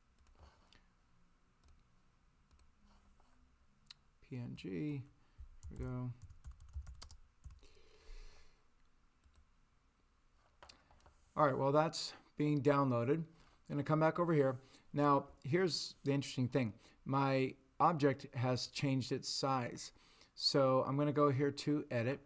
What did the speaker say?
PNG, here we go. All right, well, that's being downloaded. I'm gonna come back over here. Now, here's the interesting thing. My object has changed its size. So I'm gonna go here to edit,